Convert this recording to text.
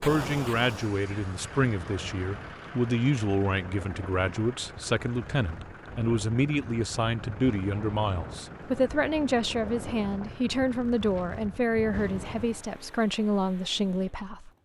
Pershing graduated in the spring of this year with the usual rank given to graduates, second lieutenant, and was immediately assigned to duty under Miles. With a threatening gesture of his hand, he turned from the door, and Ferrier heard his heavy steps crunching along the shingly path.